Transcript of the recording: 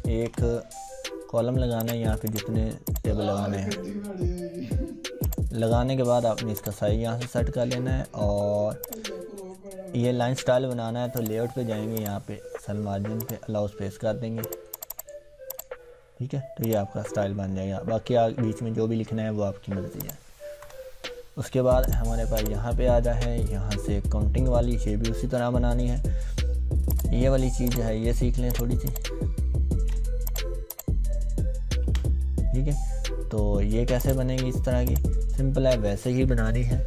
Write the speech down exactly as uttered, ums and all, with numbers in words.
एक कॉलम लगाना है यहाँ पे जितने टेबल लगाने हैं। लगाने के बाद आपने इसका साइज यहाँ से सेट कर लेना है और ये लाइन स्टाइल बनाना है तो लेआउट पे जाएंगे, यहाँ पे सेल मार्जिन पे अलाउ स्पेस कर देंगे। ठीक है, तो ये आपका स्टाइल बन जाएगा। बाकी आप बीच में जो भी लिखना है वो आपकी मर्जी है। उसके बाद हमारे पास यहाँ पे आ जा है, यहाँ से काउंटिंग वाली ये भी उसी तरह बनानी है। ये वाली चीज़ है ये सीख लें थोड़ी सी। ठीक है, तो ये कैसे बनेगी इस तरह की, सिंपल है, वैसे ही बनानी है।